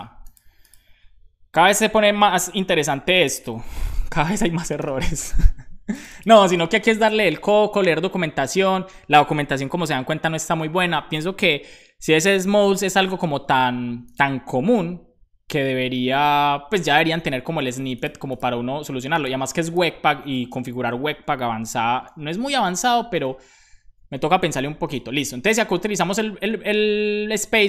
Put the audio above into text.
Cada vez se pone más interesante esto. Cada vez hay más errores. No, sino que aquí es darle el coco, leer documentación. La documentación, como se dan cuenta, no está muy buena. Pienso que CSS Modes es algo como tan común que debería, pues ya deberían tener como el snippet como para uno solucionarlo. Y además que es Webpack y configurar Webpack avanzada no es muy avanzado, pero me toca pensarle un poquito. Listo, entonces acá utilizamos el space